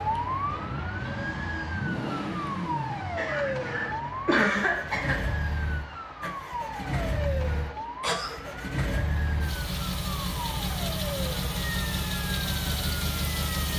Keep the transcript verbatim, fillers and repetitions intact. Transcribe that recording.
(no speech)